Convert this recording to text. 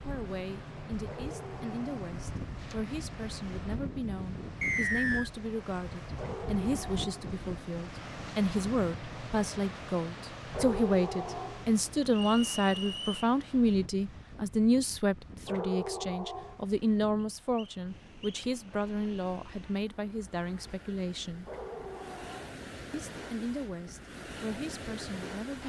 far away, in the east and in the west, where his person would never be known, his name was to be regarded, and his wishes to be fulfilled, and his word passed like gold. So he waited, and stood on one side with profound humility as the news swept through the exchange of the enormous fortune which his brother-in-law had made by his daring speculation. East and in the west, where his person would never be